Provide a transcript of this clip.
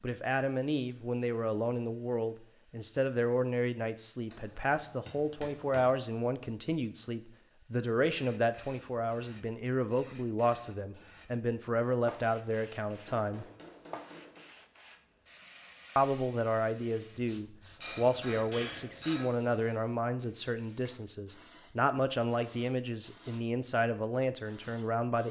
But if Adam and Eve, when they were alone in the world, instead of their ordinary night's sleep, had passed the whole 24 hours in one continued sleep, the duration of that 24 hours had been irrevocably lost to them and been forever left out of their account of time. Probable that our ideas do, whilst we are awake, succeed one another in our minds at certain distances, not much unlike the images in the inside of a lantern turned round by the